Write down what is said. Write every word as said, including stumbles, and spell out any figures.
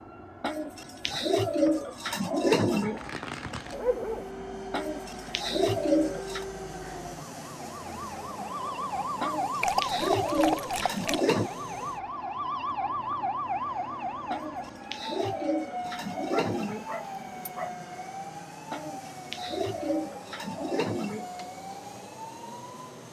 (no speech)